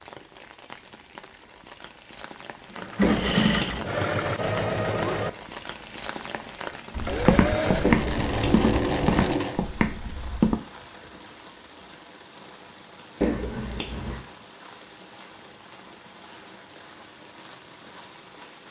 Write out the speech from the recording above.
(no speech)